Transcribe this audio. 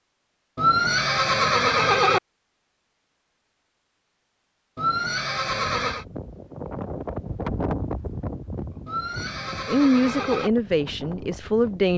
In musical innovation is full of danger